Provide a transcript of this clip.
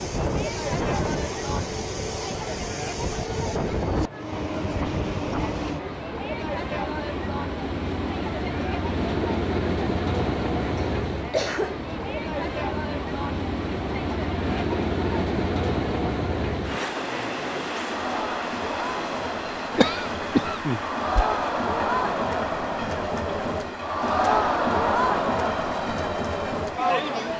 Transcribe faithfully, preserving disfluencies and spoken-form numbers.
(no speech)